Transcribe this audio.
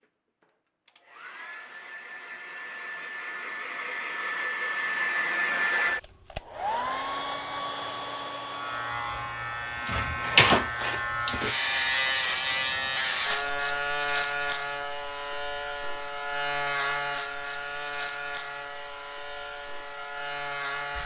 (no speech)